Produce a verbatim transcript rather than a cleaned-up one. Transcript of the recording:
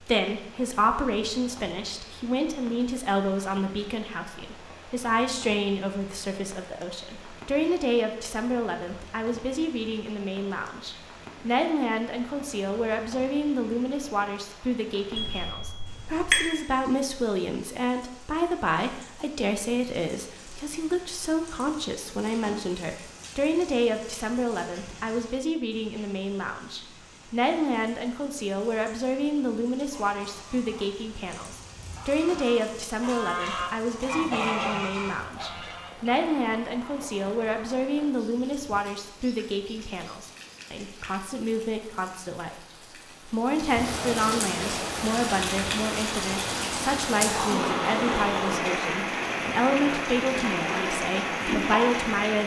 Then, his operations finished, he went and leaned his elbows on the beacon house view, his eyes straying over the surface of the ocean. During the day of December eleventh, I was busy reading in the main lounge. Ned Land and Conseil were observing the luminous waters through the gaping panels. Perhaps it is about Miss Williams, and, by the by, I dare say it is, because he looked so conscious when I mentioned her. During the day of December eleventh, I was busy reading in the main lounge. Ned Land and Conseil were observing the luminous waters through the gaping panels. During the day of December eleventh, I was busy reading in the main lounge. Ned Land and Conseil were observing the luminous waters through the gaping panels. Constant movement, constant life. More intense than on land, more abundant, more infinite, such life blooms in every part of this ocean. An element fatal to man, we say, but vital to Myra